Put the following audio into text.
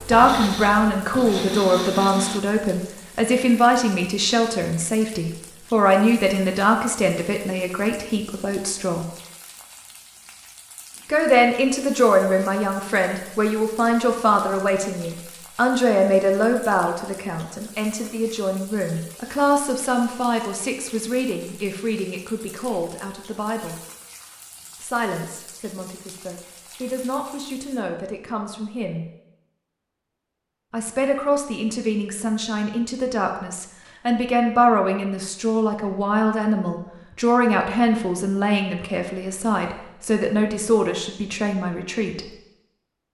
Dark and brown and cool, the door of the barn stood open, as if inviting me to shelter and safety, for I knew that in the darkest end of it lay a great heap of oat straw. Go then into the drawing-room, my young friend, where you will find your father awaiting you. Andrea made a low bow to the Count and entered the adjoining room. A class of some 5 or 6 was reading, if reading it could be called, out of the Bible. Silence, said Monte Cristo. He does not wish you to know that it comes from him. I sped across the intervening sunshine into the darkness and began burrowing in the straw like a wild animal, drawing out handfuls and laying them carefully aside, so that no disorder should betray my retreat.